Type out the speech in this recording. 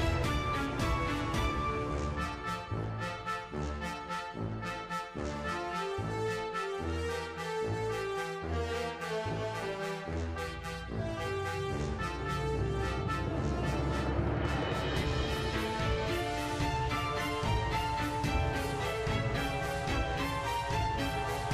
(no speech)